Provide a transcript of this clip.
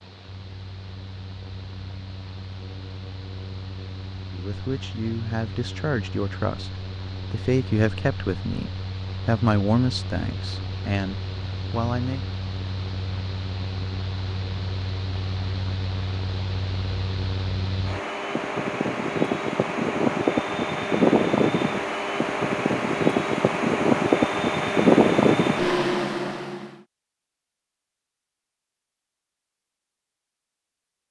with which you have discharged your trust, the faith you have kept with me, have my warmest thanks, and, while I may...